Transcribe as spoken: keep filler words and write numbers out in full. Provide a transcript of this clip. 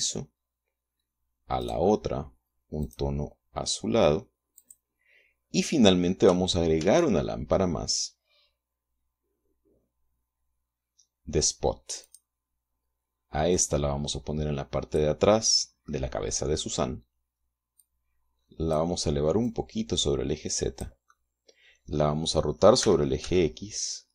a la otra un tono azulado y finalmente vamos a agregar una lámpara más de spot. A esta la vamos a poner en la parte de atrás de la cabeza de Susan. La vamos a elevar un poquito sobre el eje Z. La vamos a rotar sobre el eje X